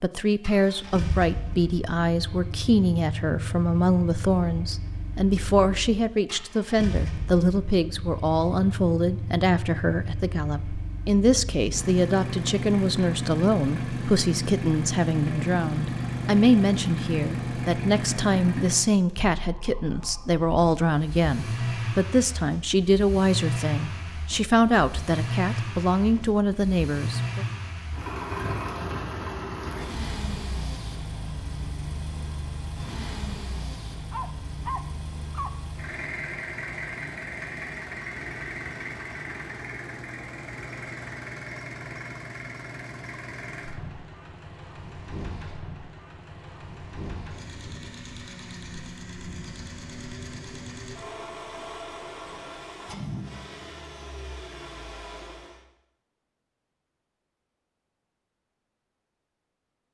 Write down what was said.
But 3 pairs of bright, beady eyes were keening at her from among the thorns, and before she had reached the fender, the little pigs were all unfolded and after her at the gallop. In this case, the adopted chicken was nursed alone, Pussy's kittens having been drowned. I may mention here that next time this same cat had kittens, they were all drowned again. But this time she did a wiser thing. She found out that a cat belonging to one of the neighbors